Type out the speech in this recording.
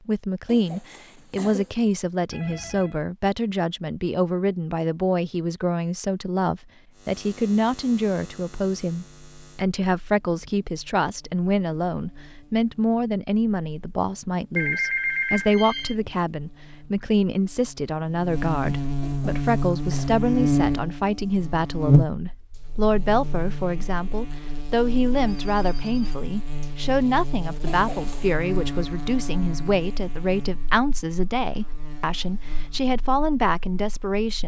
With McLean, it was a case of letting his sober, better judgment be overridden by the boy he was growing so to love that he could not endure to oppose him. And to have Freckles keep his trust and win alone meant more than any money the boss might lose. As they walked to the cabin, McLean insisted on another guard, but Freckles was stubbornly set on fighting his battle alone. Lord Belpher, for example, though he limped rather painfully, showed nothing of the baffled fury which was reducing his weight at the rate of ounces a day. She had fallen back in desperation